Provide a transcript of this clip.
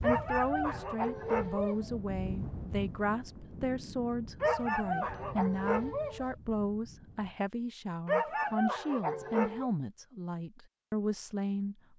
And throwing straight their bows away, They grasped their swords so bright, And now sharp blows, a heavy shower, On shields and helmets light. There was slain